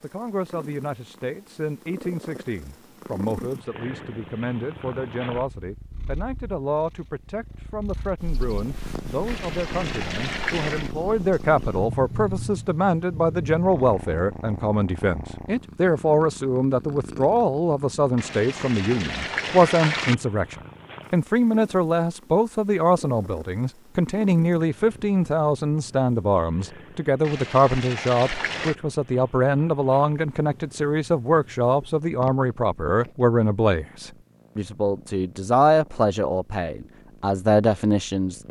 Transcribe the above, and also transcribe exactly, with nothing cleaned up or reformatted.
The Congress of the United States in eighteen sixteen, from motives at least to be commended for their generosity, enacted a law to protect from the threatened ruin those of their countrymen who had employed their capital for purposes demanded by the general welfare and common defense. It therefore assumed that the withdrawal of the southern states from the Union was an insurrection. In three minutes or less, both of the arsenal buildings, containing nearly fifteen thousand stand of arms, together with the carpenter shop, which was at the upper end of a long and connected series of workshops of the armory proper, were in a blaze. Suitable to desire, pleasure, or pain, as their definitions